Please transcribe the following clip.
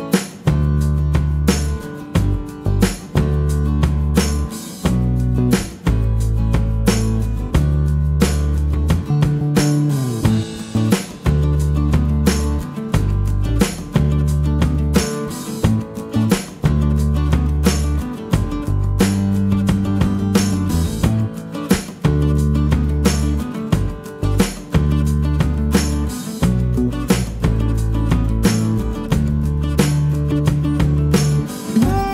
(no speech)